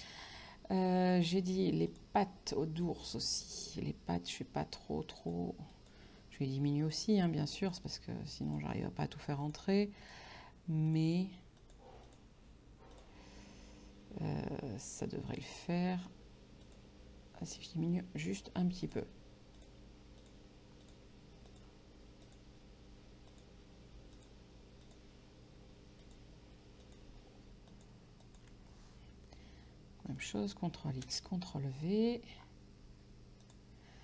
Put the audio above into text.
J'ai dit les pattes d'ours aussi. Les pattes, je ne suis pas trop... Je vais diminuer aussi, hein, bien sûr, c'est parce que sinon j'arrive pas à tout faire entrer. Mais ça devrait le faire. Si je diminue juste un petit peu. Même chose, CTRL X, CTRL V.